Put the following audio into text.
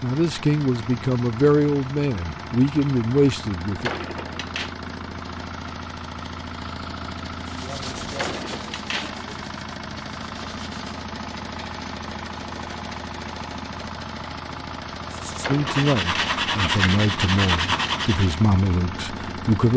Now this king was become a very old man, weakened and wasted with it. Tonight and from night to morning, if his mama looks,